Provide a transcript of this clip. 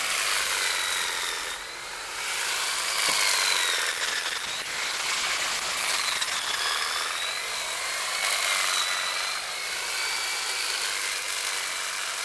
(no speech)